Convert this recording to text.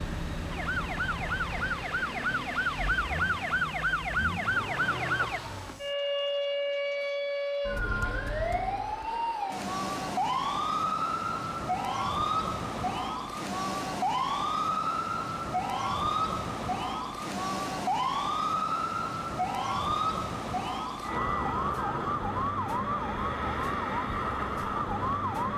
(no speech)